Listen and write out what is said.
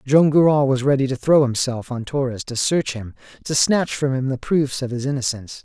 Zhong Guo was ready to throw himself on Taurus to search him, to snatch from him the proofs of his innocence.